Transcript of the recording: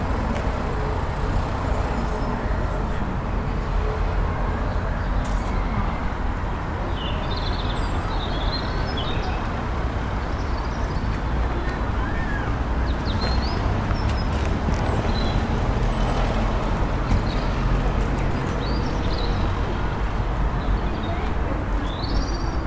(no speech)